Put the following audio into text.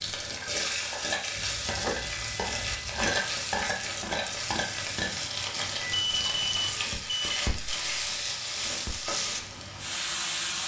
(no speech)